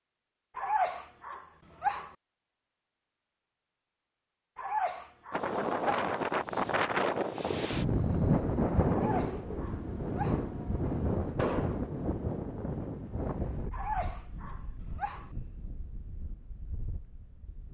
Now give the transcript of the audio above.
(no speech)